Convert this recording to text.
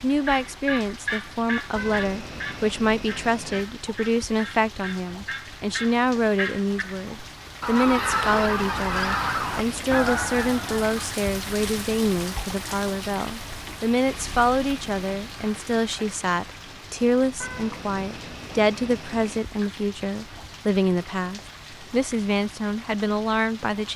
knew by experience the form of letter which might be trusted to produce an effect on him, and she now wrote it in these words. The minutes followed each other, and still the servant below stairs waited vainly for the parlor bell. The minutes followed each other, and still she sat, tearless and quiet, dead to the present and the future, living in the past. Mrs. Vanstone had been alarmed by the